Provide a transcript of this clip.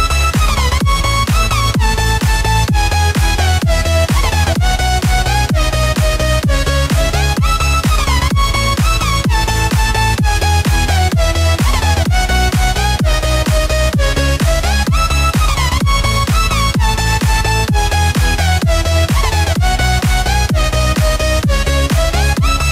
(no speech)